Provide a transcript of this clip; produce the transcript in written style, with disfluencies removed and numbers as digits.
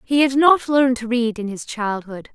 He had not learned to read in his childhood.